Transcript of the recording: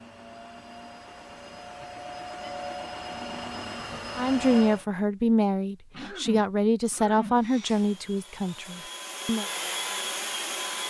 Time drew near for her to be married. She got ready to set off on her journey to his country.